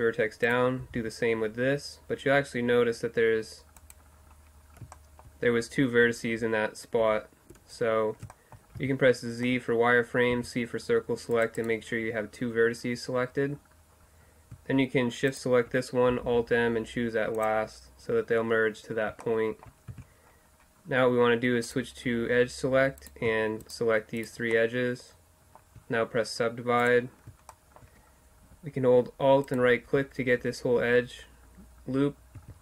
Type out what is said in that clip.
vertex down, do the same with this, but you'll actually notice that there was 2 vertices in that spot. So you can press Z for wireframe, C for circle select, and make sure you have 2 vertices selected. Then you can shift select this one, Alt M, and choose at last so that they'll merge to that point. Now what we want to do is switch to edge select and select these 3 edges. Now press subdivide. We can hold Alt and right click to get this whole edge loop